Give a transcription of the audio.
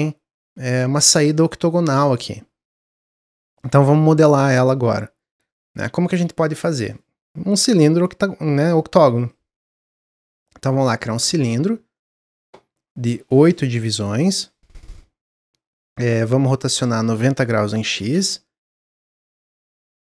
uma saída octogonal aqui. Então vamos modelar ela agora. Como que a gente pode fazer? Um cilindro octógono. Então vamos lá, criar um cilindro de 8 divisões. Vamos rotacionar 90 graus em X.